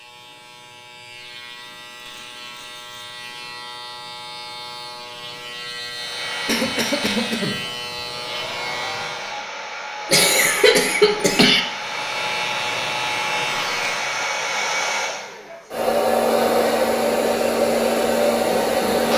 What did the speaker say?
(no speech)